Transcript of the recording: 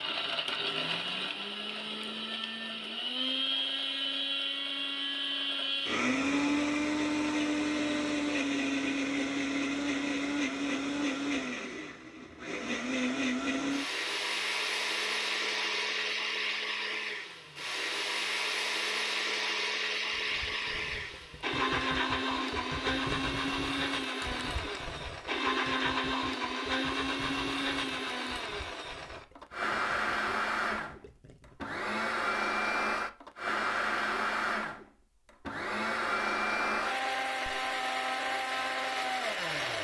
(no speech)